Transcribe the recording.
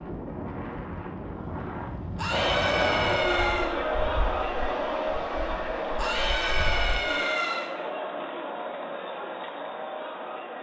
(no speech)